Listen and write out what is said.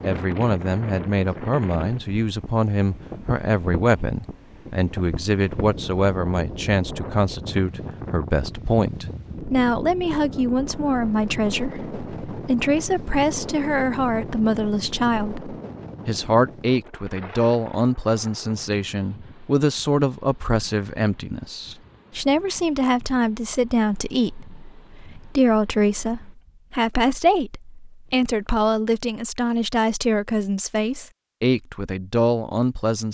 Every one of them had made up her mind to use upon him her every weapon, and to exhibit whatsoever might chance to constitute her best point. Now let me hug you once more, my treasure. And Teresa pressed to her heart the motherless child. His heart ached with a dull, unpleasant sensation, with a sort of oppressive emptiness. She never seemed to have time to sit down to eat. Dear old Teresa. 8:30, answered Paula, lifting astonished eyes to her cousin's face. Ached with a dull, unpleasant